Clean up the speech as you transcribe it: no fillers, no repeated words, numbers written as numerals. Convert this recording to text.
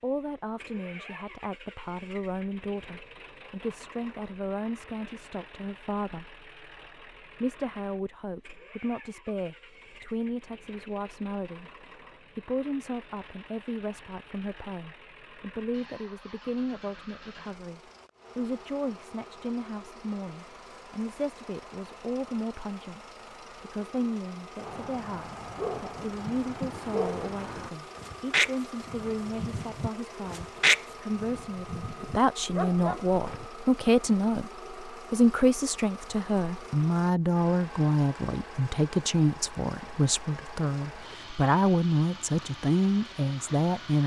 All that afternoon she had to act the part of a Roman daughter and give strength out of her own scanty stock to her father. Mr. Hale would hope, would not despair, between the attacks of his wife's malady. He buoyed himself up in every respite from her pain, and believed that it was the beginning of ultimate recovery. It was a joy snatched in the house of mourning, and the zest of it was all the more pungent, because they knew in the depths of their hearts that irremediable sorrow awaited them. Each glimpse into the room where he sat by his fire, conversing with him about she knew not what, nor cared to know, was increased the strength to her. "My dollar gladly, and take a chance for it," whispered a girl, "but I wouldn't let such a thing as that in